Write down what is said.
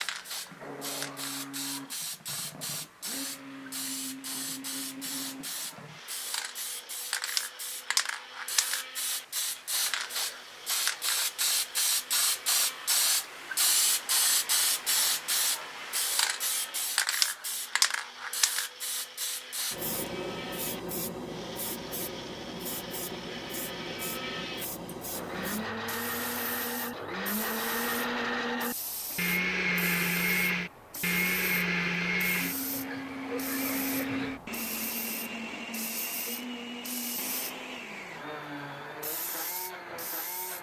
(no speech)